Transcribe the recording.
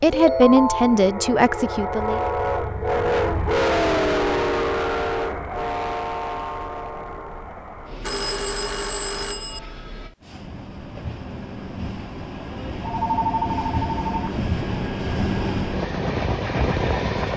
It had been intended to execute the late